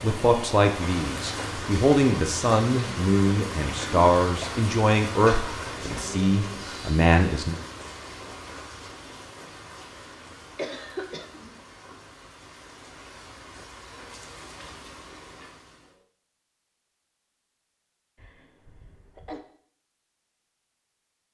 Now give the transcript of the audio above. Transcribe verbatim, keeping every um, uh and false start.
The fucks like these, beholding the sun, moon, and stars, enjoying earth and sea, a man is not.